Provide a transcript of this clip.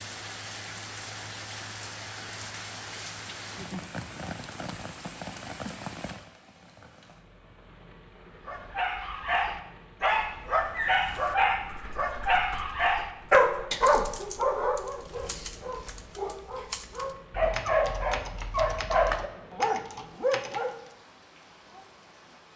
(no speech)